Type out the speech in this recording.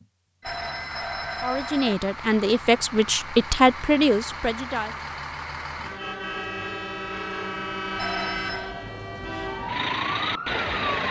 originated and the effects which it had produced prejudiced